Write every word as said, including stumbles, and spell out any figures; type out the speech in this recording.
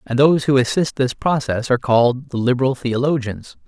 and those who assist this process are called the liberal theologians.